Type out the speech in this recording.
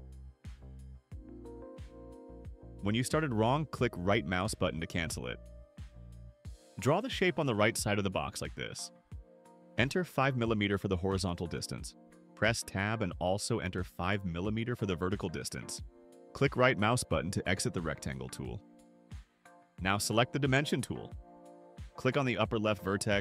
When you started wrong, click right mouse button to cancel it. Draw the shape on the right side of the box like this. Enter 5 mm for the horizontal distance. Press Tab and also enter 5 mm for the vertical distance. Click right mouse button to exit the rectangle tool. Now select the dimension tool. Click on the upper left vertex